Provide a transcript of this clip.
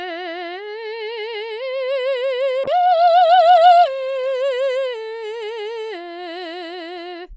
(no speech)